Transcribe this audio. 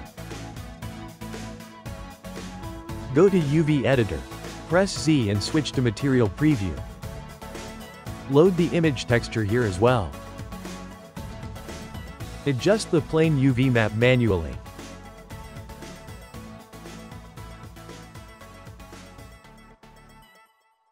Go to UV Editor. Press Z and switch to Material Preview. Load the image texture here as well. Adjust the plane UV map manually.